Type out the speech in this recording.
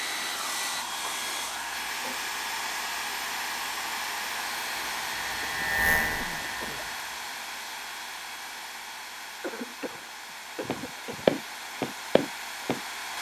(no speech)